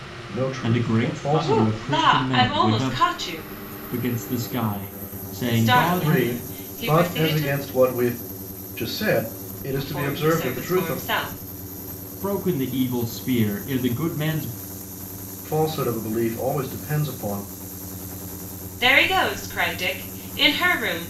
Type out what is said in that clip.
and a great fire of Christian men went up against the sky, saying, God but as against what we've just said, it is to be observed that the truth of broken the evil sphere, if the good man's falsehood of a belief always depends upon... There he goes, cried Dick. In her room,